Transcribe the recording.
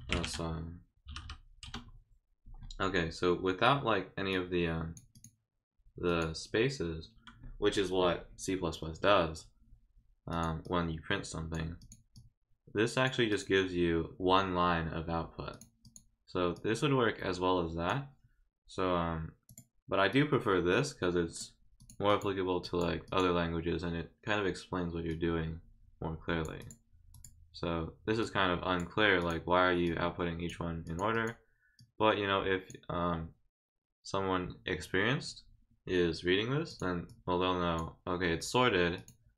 That's fine. Okay, so without like any of the spaces, which is what C++ does when you print something, this actually just gives you one line of output. So this would work as well as that. So, but I do prefer this because it's more applicable to like other languages and it kind of explains what you're doing more clearly. So this is kind of unclear, like why are you outputting each one in order? But you know, if someone experienced is reading this, then well, they'll know, okay, it's sorted,